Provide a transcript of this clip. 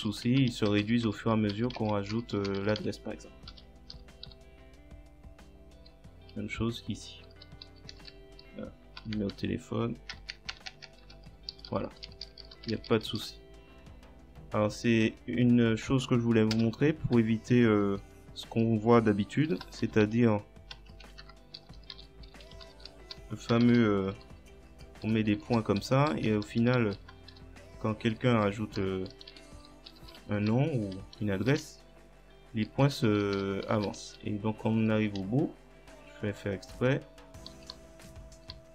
soucis, ils se réduisent au fur et à mesure qu'on rajoute l'adresse par exemple. Même chose qu'ici. Numéro de téléphone. Voilà. Il n'y a pas de souci. Alors c'est une chose que je voulais vous montrer pour éviter ce qu'on voit d'habitude, c'est-à-dire le fameux on met des points comme ça et au final quand quelqu'un ajoute un nom ou une adresse, les points se avancent et donc quand on arrive au bout, je vais faire exprès,